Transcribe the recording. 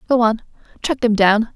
Go on, track them down.